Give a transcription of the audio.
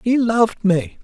He loved me.